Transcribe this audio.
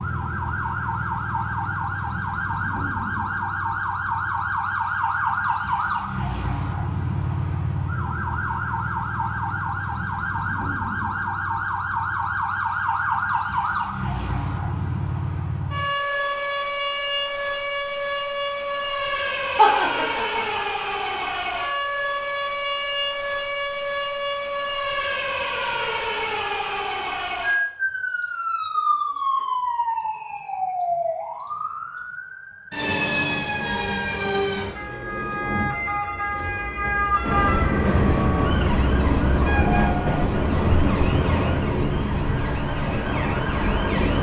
(no speech)